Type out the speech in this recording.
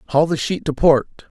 Haul the sheet to port.